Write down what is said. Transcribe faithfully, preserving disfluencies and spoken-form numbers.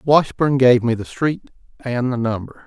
Washburn gave me the street and the number.